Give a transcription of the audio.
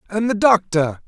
And the doctor.